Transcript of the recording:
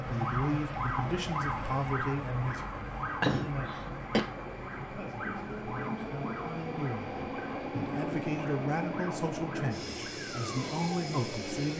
Do you believe the conditions of poverty and misery? President and pioneer, and advocated a radical social change as the only hope of saving